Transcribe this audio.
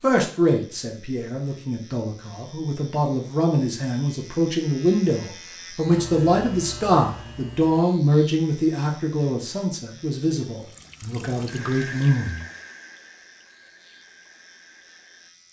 "First rate," said Pierre, looking at Dólokhov, who with a bottle of rum in his hand was approaching the window from which the light of the sky, the dawn merging with the afterglow of sunset, was visible. "Look out at the great moon."